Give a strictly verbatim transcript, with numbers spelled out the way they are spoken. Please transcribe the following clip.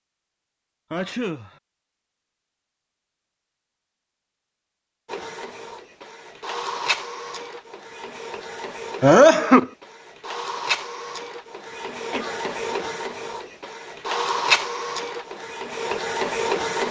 Achoo! Huh?